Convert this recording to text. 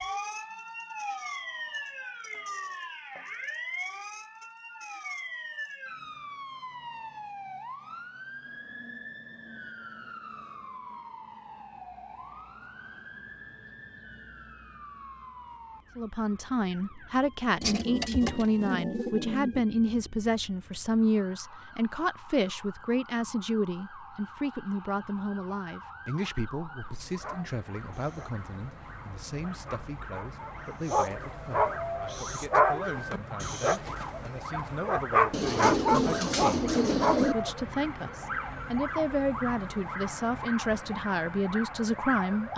LaPontaine had a cat in 1829 which had been in his possession for some years, and caught fish with great assiduity, and frequently brought them home alive. English people will persist in travelling about the continent in the same stuffy clothes that they wear at home. I've got to get to Cologne sometime today, and there seems no other way of doing it than by sea. Which to thank us, and if their very gratitude for this self-interested hire be adduced as a crime,